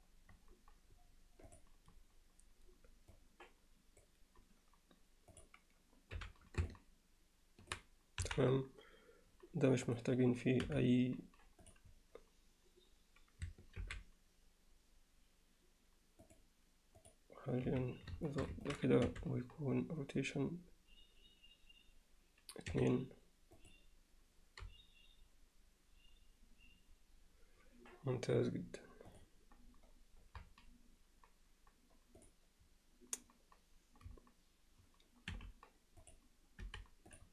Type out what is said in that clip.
تمام. ده مش محتاجين فيه اي حاليا نظبط ده كده ويكون روتيشن 2. ممتاز جدا.